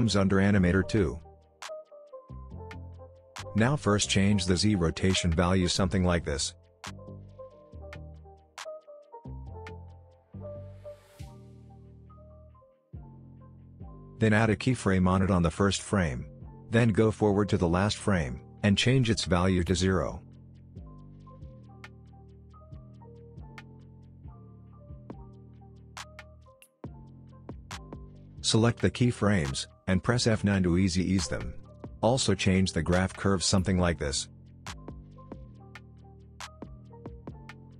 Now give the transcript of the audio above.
under Animator 2. Now first change the Z rotation value something like this. Then add a keyframe on it on the first frame. Then go forward to the last frame, and change its value to 0. Select the keyframes, and press F9 to easy ease them. Also change the graph curve something like this.